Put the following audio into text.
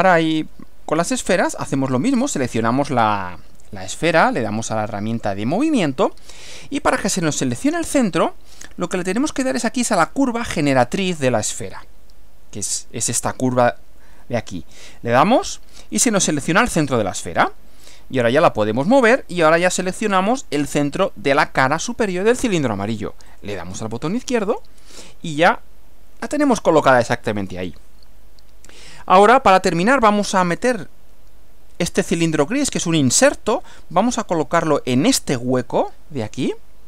Ahora ahí, con las esferas hacemos lo mismo, seleccionamos la esfera, le damos a la herramienta de movimiento y para que se nos seleccione el centro, lo que le tenemos que dar es aquí a la curva generatriz de la esfera, que es esta curva de aquí. Le damos y se nos selecciona el centro de la esfera. Y ahora ya la podemos mover y ahora ya seleccionamos el centro de la cara superior del cilindro amarillo. Le damos al botón izquierdo y ya la tenemos colocada exactamente ahí. Ahora, para terminar, vamos a meter este cilindro gris, que es un inserto, vamos a colocarlo en este hueco de aquí.